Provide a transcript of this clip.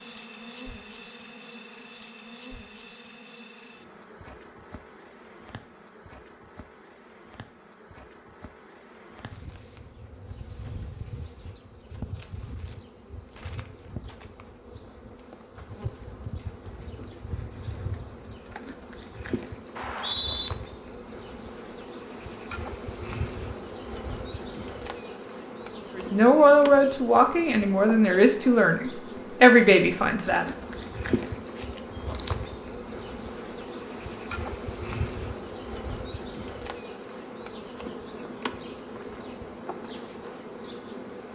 There's no royal road to walking any more than there is to learning. Every baby finds that.